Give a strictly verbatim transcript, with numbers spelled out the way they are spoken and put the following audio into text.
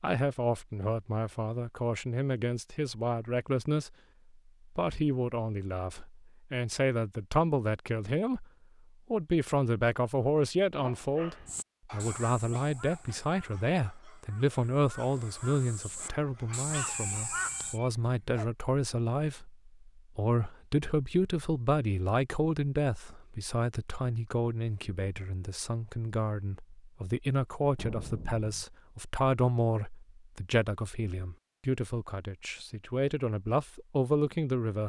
I have often heard my father caution him against his wild recklessness, but he would only laugh, and say that the tumble that killed him would be from the back of a horse yet unfold. I would rather lie dead beside her there than live on earth all those millions of terrible miles from her. Was my Dejatorys alive? Or did her beautiful body lie cold in death beside the tiny golden incubator in the sunken garden of the inner courtyard of the palace of Tardor Mor, the Jeddak of Helium? Beautiful cottage, situated on a bluff overlooking the river,